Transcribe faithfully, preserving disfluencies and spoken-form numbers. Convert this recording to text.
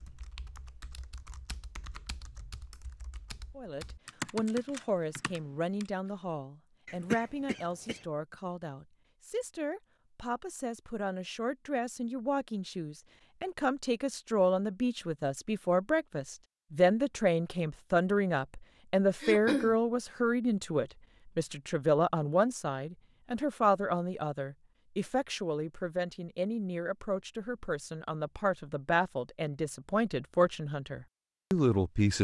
Toilet, when little Horace came running down the hall and rapping on Elsie's door called out, "Sister, Papa says put on a short dress and your walking shoes and come take a stroll on the beach with us before breakfast." Then the train came thundering up, and the fair girl was hurried into it, Mister Travilla on one side and her father on the other, effectually preventing any near approach to her person on the part of the baffled and disappointed fortune-hunter. "You little piece of